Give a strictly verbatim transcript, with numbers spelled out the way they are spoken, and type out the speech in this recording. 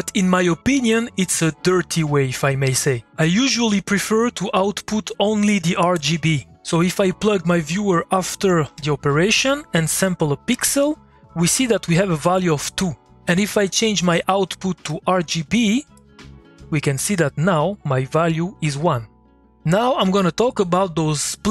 But in my opinion, it's a dirty way, if I may say. I usually prefer to output only the R G B. So if I plug my viewer after the operation and sample a pixel, we see that we have a value of two. And if I change my output to R G B, we can see that now my value is one. Now I'm gonna talk about those